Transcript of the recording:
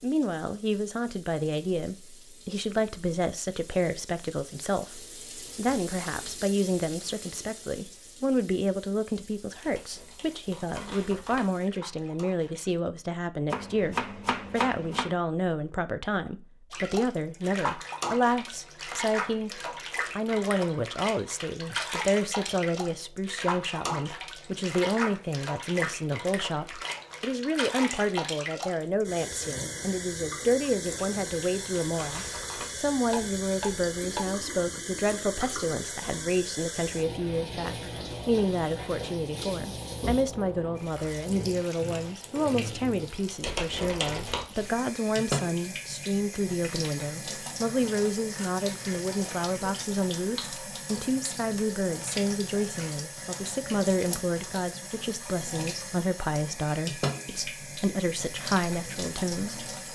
Meanwhile, he was haunted by the idea he should like to possess such a pair of spectacles himself. Then, perhaps, by using them circumspectly, one would be able to look into people's hearts, which, he thought, would be far more interesting than merely to see what was to happen next year, for that we should all know in proper time, but the other, never. Alas, sighed he, I know one in which all is stable, but there sits already a spruce young shopman, which is the only thing that's amiss in the whole shop. It is really unpardonable that there are no lamps here, and it is as dirty as if one had to wade through a morass. Some one of the worthy burghers now spoke of the dreadful pestilence that had raged in the country a few years back, meaning that of 1484. I missed my good old mother and the dear little ones, who almost tear me to pieces for sheer love. But God's warm sun streamed through the open window. Lovely roses nodded from the wooden flower boxes on the roof, and 2 sky-blue birds sang rejoicingly, while the sick mother implored God's richest blessings on her pious daughter. It's and utter such high natural tones.